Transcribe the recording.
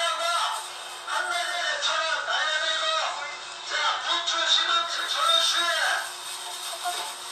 (no speech)